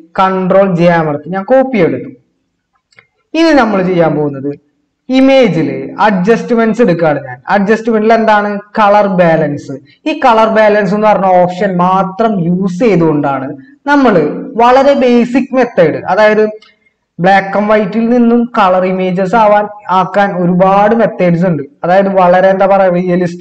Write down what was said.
Ctrl J അമർത്തി ഞാൻ copy എടുത്തു. ഇനി നമ്മൾ ചെയ്യാൻ പോകുന്നത് ഇമേജിൽ അഡ്ജസ്റ്റ്മെന്റ്സ് എടുക്കുകയാണ്. ഞാൻ അഡ്ജസ്റ്റ്മെന്റിൽ എന്താണ് കളർ ബാലൻസ്. ഈ കളർ ബാലൻസ് എന്ന് പറഞ്ഞ ഓപ്ഷൻ മാത്രം യൂസ് ചെയ്തുകൊണ്ടാണ് നമ്മൾ വളരെ ബേസിക് മെത്തേഡ്, അതായത് ബ്ലാക്ക് ആൻഡ് വൈറ്റിൽ നിന്നും കളർ ഇമേജസ് ആക്കാൻ ഒരുപാട് മെത്തേഡ്സ് ഉണ്ട്. അതായത് വളരെ എന്താ പറയുക റിയലിസ്റ്റിക്